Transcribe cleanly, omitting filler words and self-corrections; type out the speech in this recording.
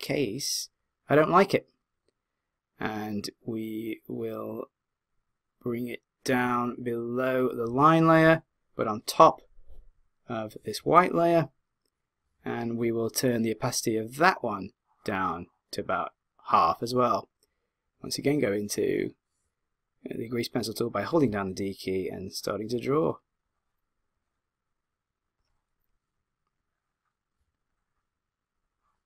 case, I don't like it. And we will bring it down below the line layer, but on top of this white layer, and we will turn the opacity of that one down to about half as well. Once again, go into the grease pencil tool by holding down the D key and starting to draw.